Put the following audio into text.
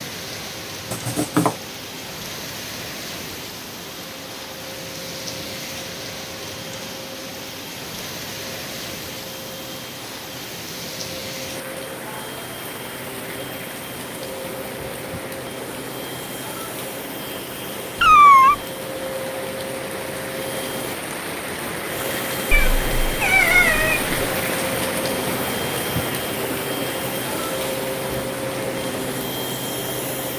(no speech)